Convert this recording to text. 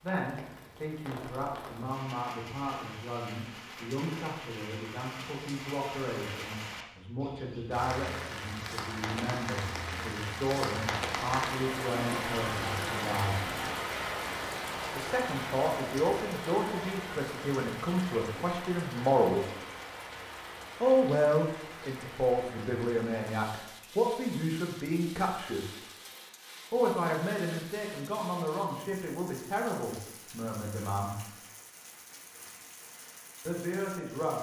Then, thinking perhaps the man might be partner employment, the young Saturday began to put into operation as much of the directions as he remembered to restoring part of his learning process to life. The second thought is the open door to duplicity when it comes to a question of morals. Oh well, interposed the bibliomaniac, what's the use of being captured? Oh, if I have made a mistake and gotten on the wrong ship, it will be terrible, murmured the man. The earth is rough.